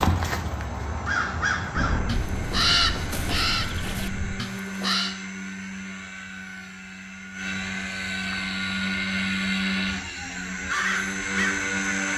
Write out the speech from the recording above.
(no speech)